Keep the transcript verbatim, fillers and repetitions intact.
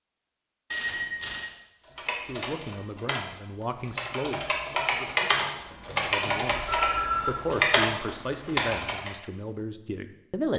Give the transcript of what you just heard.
He was looking on the ground and walking slowly, as if thinking of something that had been lost, her course being precisely that of Mister Milburgh's gig. The village